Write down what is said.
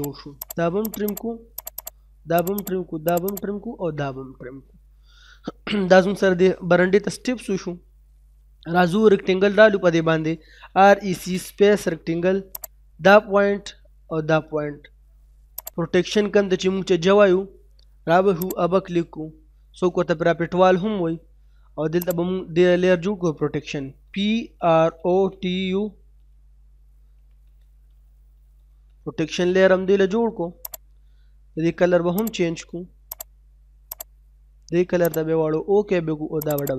جوړ شو دا به هم ټریم کو دا به هم ټریم کو دا به هم ټریم کو او دا به هم ټریم کو دا زموږ سره د برنډې ته سټیپس وشو راځو ریکټینګل رالو په دې باندې REC سپیس ریکټینګل دا پوینټ او دا پوینټ پروټیکشن کم د چې موږ چې جوایو رابهو ابه کلیک کو څوک ورته پراپټوال هم وایي او دلته به موږ د لیر جوړ کړو پروټیکشن PROTU پروټیکشن لیر هم دی له جوړ کو دې کلر به هم چینج کو دې کلر ته به واړو اوکې به کو او دا وډ